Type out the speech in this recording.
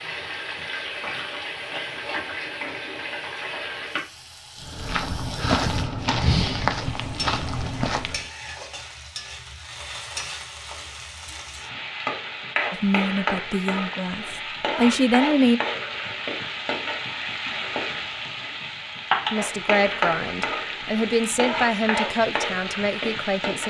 Known about the young grass, and she then remarried Mr. Gradgrind, and had been sent by him to Coketown to make the acquaintance of